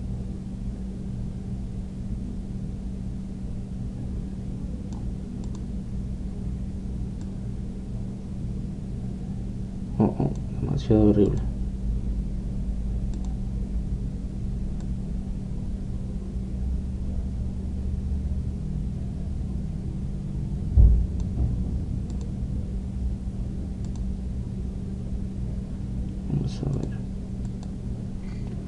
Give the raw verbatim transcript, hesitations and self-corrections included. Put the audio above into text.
Oh, oh, demasiado horrible. Vamos a ver.